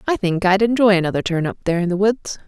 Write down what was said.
I think I'd enjoy another turn up there in the woods.